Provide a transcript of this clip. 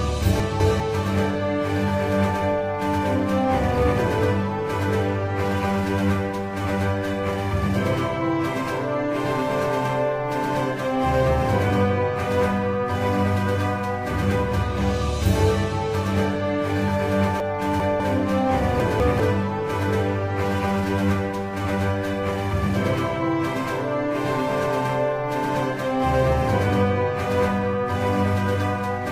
(no speech)